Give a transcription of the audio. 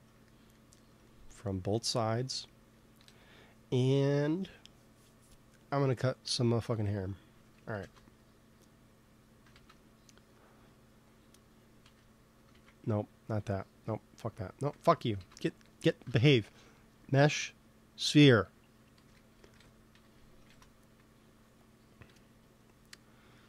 from both sides. And I'm going to cut some motherfucking hair. Alright. Nope, not that. Nope, fuck that. No, fuck you. Behave. Mesh, sphere.